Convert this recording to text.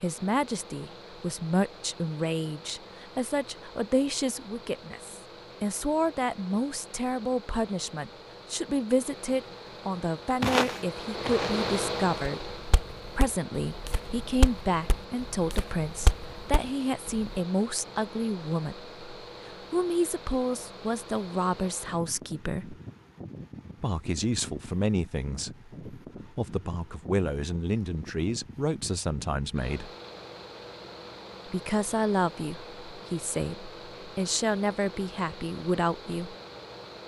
His Majesty was much enraged at such audacious wickedness, and swore that most terrible punishment should be visited on the offender if he could be discovered. Presently, he came back and told the prince that he had seen a most ugly woman, whom he supposed was the robber's housekeeper. Bark is useful for many things. Of the bark of willows and linden trees, ropes are sometimes made. "Because I love you," he said, "and shall never be happy without you."